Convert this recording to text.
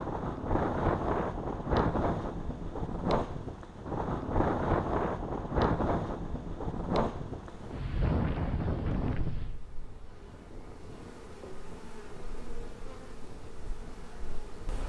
(no speech)